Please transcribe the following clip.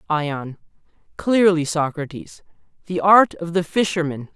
Ion. Clearly, Socrates, the art of the fisherman